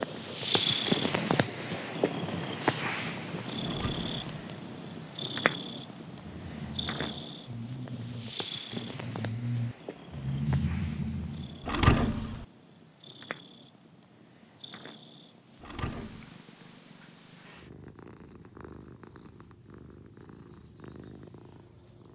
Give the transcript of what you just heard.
(no speech)